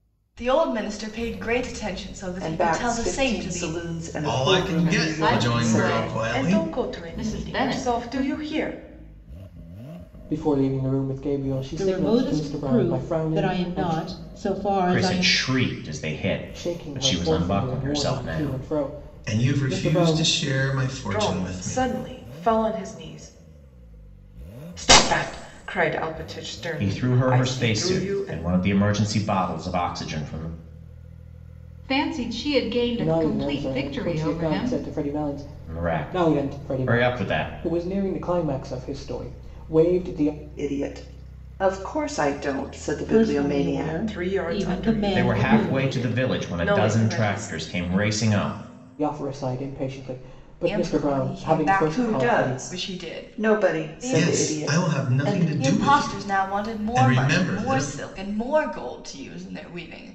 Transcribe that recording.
The old minister paid great attention so that he could tell the same to the saloons. And all I can get to join Girl quietly. And don't go to it, Mrs. Bennet. Yourself, do you hear? Before leaving the room with Gabriel, she signaled to Mr. Brown by frowning that I am not, so far as Chris had shrieked as they hit, but she was unbuckling herself now. And you've refused to share my fortune with me. Suddenly fell on his knees. Stop that! Cried Alpatich sternly. He threw her spacesuit and one of the emergency bottles of oxygen from him. Fancied she had gained a complete victory over him. Said to Freddie Valance. Correct. Now then, Freddie. Hurry up with that. Who was nearing the climax of his story, waved the idiot. Of course I don't, said the bibliomaniac. 3 yards under. They were halfway to the village when a dozen tractors came racing up. The offer aside impatiently. But Mr. Brown, having first who does? Which he did. Nobody, said the idiot. I will have nothing to do with it. The impostors now wanted more money, more silk, and more gold to use in their weaving.